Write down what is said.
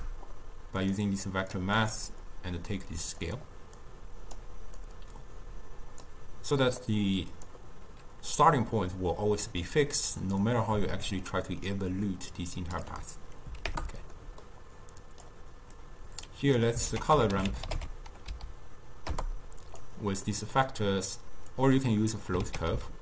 by using this vector math and take this scale. So that the starting point will always be fixed, no matter how you actually try to evolute this entire path. Okay. Here, let's color ramp with these factors, or you can use a float curve,